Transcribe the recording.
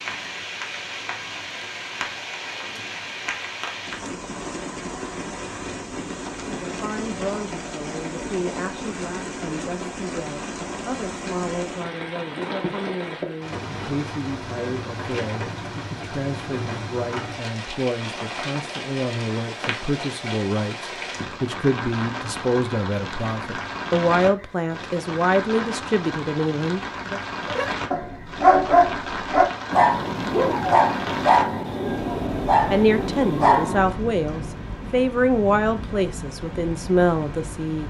Between ashy black and dusty gray, other small late-garden roses are coming in the green. Casey retired before. He could transfer his right, and employees were constantly on the alert for purchasable rights, which could be disposed of at a profit. The wild plant is widely distributed in England. And near Tenby in South Wales, favoring wild places within smell of the sea.